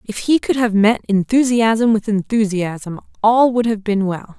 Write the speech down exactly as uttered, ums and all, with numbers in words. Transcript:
If he could have met enthusiasm with enthusiasm, all would have been well.